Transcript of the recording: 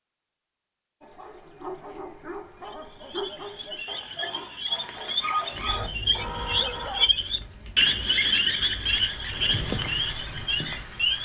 (no speech)